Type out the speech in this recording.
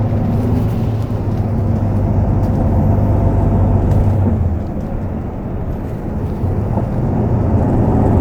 (no speech)